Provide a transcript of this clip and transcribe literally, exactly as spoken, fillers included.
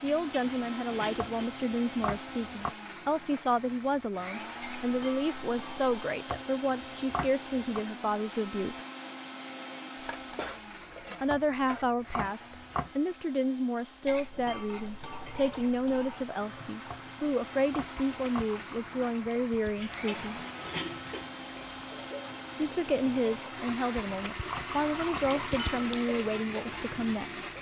The old gentleman had alighted while Mister Dinsmore was speaking. Elsie saw that he was alone, and the relief was so great that for once she scarcely heeded her father's rebuke. Another half hour passed, and Mister Dinsmore still sat reading, taking no notice of Elsie, who, afraid to speak or move, was growing very weary and sleepy. He took it in his and held it a moment, while the little girl stood tremblingly awaiting what was to come next.